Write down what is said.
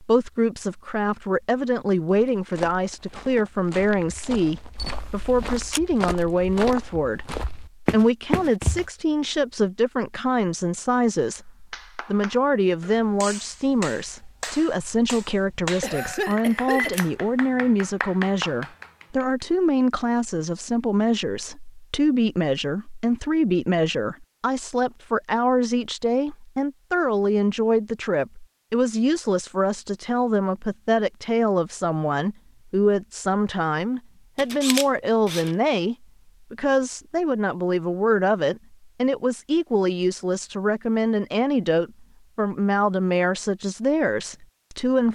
Both groups of craft were evidently waiting for the ice to clear from Bering Sea before proceeding on their way northward, and we counted 16 ships of different kinds and sizes, the majority of them large steamers. 2 essential characteristics are involved in the ordinary musical measure. There are 2 main classes of simple measures, 2-beat measure and 3-beat measure. I slept for hours each day and thoroughly enjoyed the trip. It was useless for us to tell them a pathetic tale of someone who at some time had been more ill than they, because they would not believe a word of it, and it was equally useless to recommend an antidote for mal de mer such as theirs. To